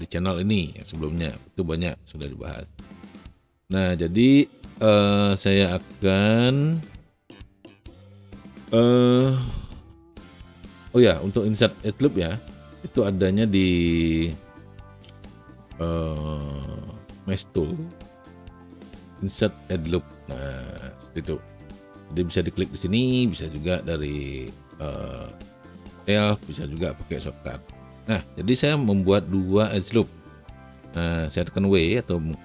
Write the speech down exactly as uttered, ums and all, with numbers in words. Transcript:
di channel ini. Yang sebelumnya itu banyak sudah dibahas. Nah, jadi uh, saya akan uh, oh ya, untuk insert adlib ya, itu adanya di uh, Mesh Tool, insert adlib. Nah, itu. Jadi bisa diklik di sini, bisa juga dari uh, Elf, bisa juga pakai shortcut. Nah, jadi saya membuat dua edge loop. Nah, saya tekan W atau